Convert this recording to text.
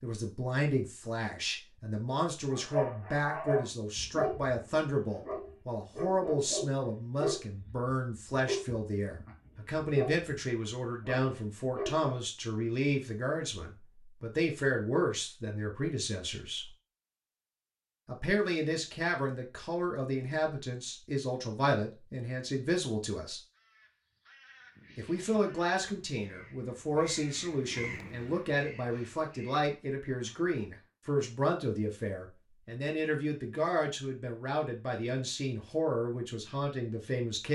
there was a blinding flash, and the monster was hurled backward as though struck by a thunderbolt, while a horrible smell of musk and burned flesh filled the air. A company of infantry was ordered down from Fort Thomas to relieve the guardsmen, but they fared worse than their predecessors. Apparently in this cavern, the color of the inhabitants is ultraviolet and hence invisible to us. If we fill a glass container with a fluorescein solution and look at it by reflected light, it appears green, first brunt of the affair, and then interviewed the guards who had been routed by the unseen horror which was haunting the famous cave.